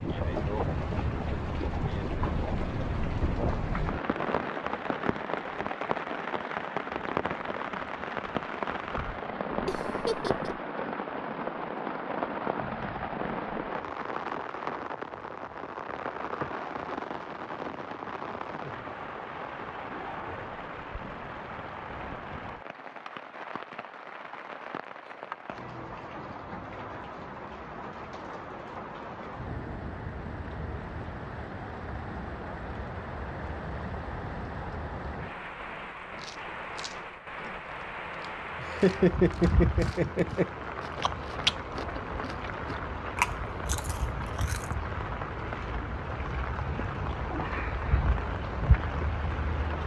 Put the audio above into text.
(no speech)